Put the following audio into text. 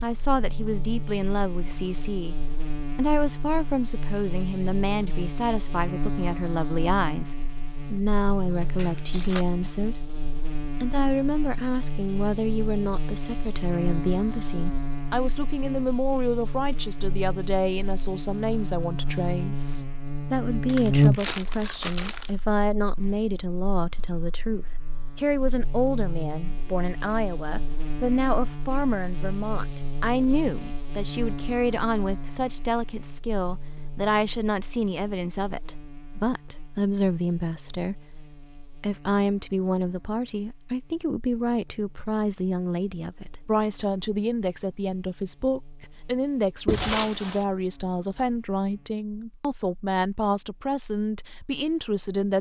I saw that he was deeply in love with C.C., and I was far from supposing him the man to be satisfied with looking at her lovely eyes. "Now I recollect you," he answered, "and I remember asking whether you were not the secretary of the embassy." "I was looking in the Memorial of Wrychester the other day, and I saw some names I want to trace." "That would be a troublesome question if I had not made it a law to tell the truth." Here he was an older man, born in Iowa, but now a farmer in Vermont. I knew that she would carry it on with such delicate skill that I should not see any evidence of it. "But," observed the ambassador, "if I am to be one of the party, I think it would be right to apprise the young lady of it." Bryce turned to the index at the end of his book, an index written out in various styles of handwriting. "Althorpe man, past or present, be interested in that